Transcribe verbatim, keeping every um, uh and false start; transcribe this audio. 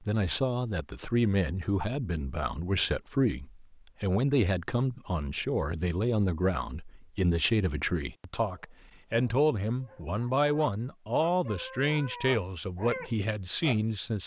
Then I saw that the three men who had been bound were set free, and when they had come on shore, they lay on the ground in the shade of a tree. Talk, and told him, one by one, all the strange tales of what he had seen since